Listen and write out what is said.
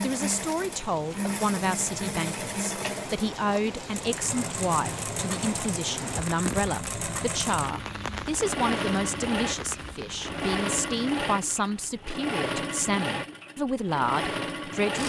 There is a story told of one of our city bankers, that he owed an excellent wife to the imposition of an umbrella, the char. This is one of the most delicious fish, being esteemed by some superior to salmon, with lard, dredged